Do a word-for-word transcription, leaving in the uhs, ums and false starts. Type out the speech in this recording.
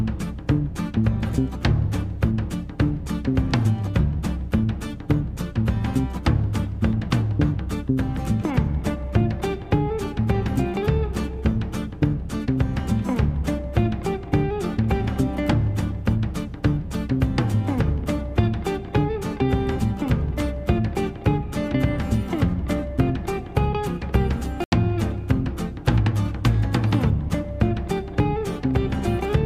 (no speech)